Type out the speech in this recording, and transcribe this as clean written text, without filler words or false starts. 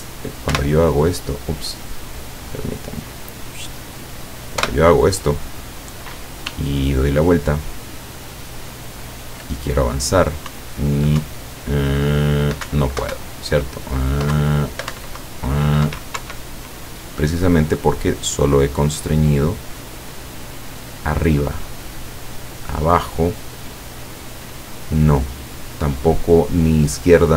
Cuando yo hago esto, permítanme, cuando yo hago esto y doy la vuelta y quiero avanzar, no puedo, ¿cierto? Precisamente porque solo he constreñido arriba. Abajo no, tampoco ni izquierda